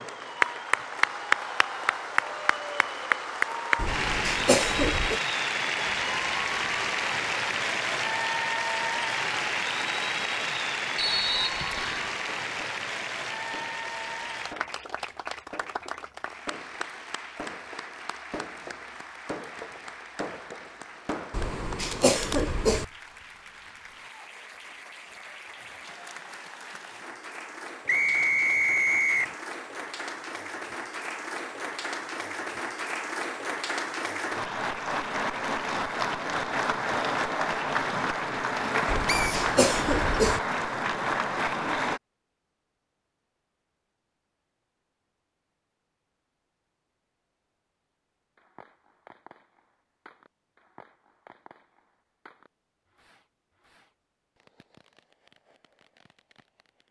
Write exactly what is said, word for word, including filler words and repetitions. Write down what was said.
(no speech)